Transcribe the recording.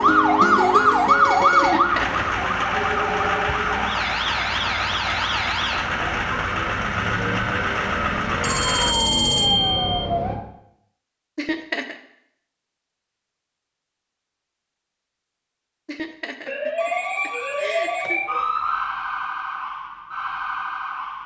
(no speech)